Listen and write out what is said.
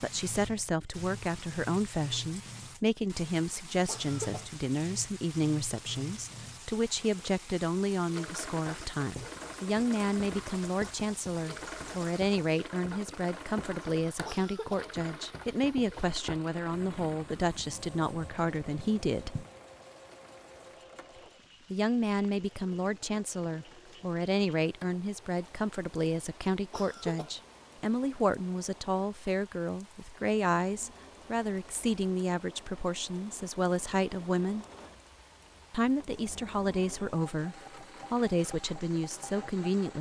but she set herself to work after her own fashion, making to him suggestions as to dinners and evening receptions, to which he objected only on the score of time. The young man may become Lord Chancellor, or at any rate earn his bread comfortably as a county court judge. It may be a question whether on the whole the Duchess did not work harder than he did. The young man may become Lord Chancellor, or at any rate earn his bread comfortably as a county court judge. Emily Wharton was a tall, fair girl with grey eyes, rather exceeding the average proportions as well as height of women. The time that the Easter holidays were over, holidays which had been used so conveniently